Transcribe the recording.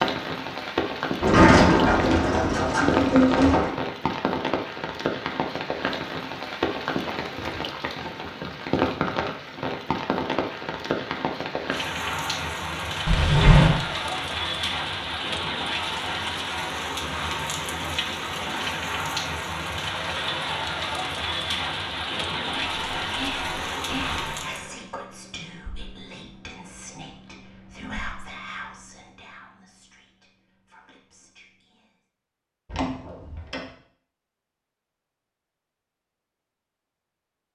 (no speech)